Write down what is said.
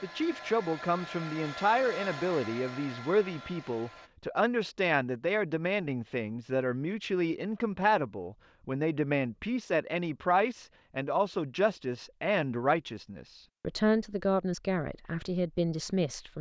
The chief trouble comes from the entire inability of these worthy people to understand that they are demanding things that are mutually incompatible when they demand peace at any price and also justice and righteousness. Returned to the gardener's garret after he had been dismissed from